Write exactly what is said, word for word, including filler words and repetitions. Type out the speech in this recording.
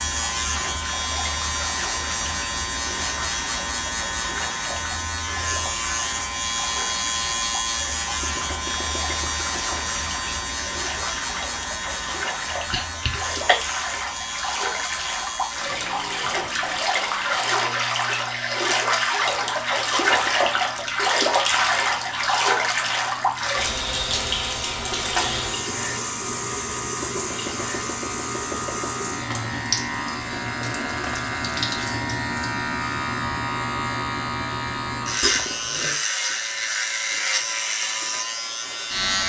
(no speech)